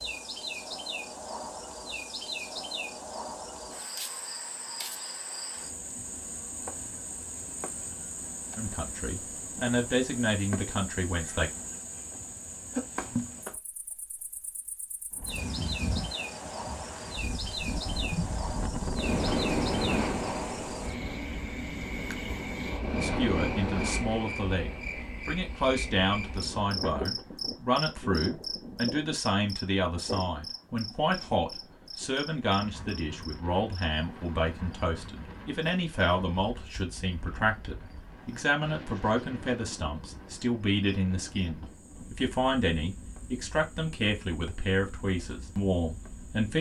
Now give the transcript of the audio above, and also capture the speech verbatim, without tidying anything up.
And country. And they're designating the country whence they... skewer into the small of the leg. Bring it close down to the side bone, run it through, and do the same to the other side. When quite hot, serve and garnish the dish with rolled ham or bacon toasted. If in any fowl the moult should seem protracted, examine it for broken feather stumps still beaded in the skin. If you find any, extract them carefully with a pair of tweezers, warm, and feed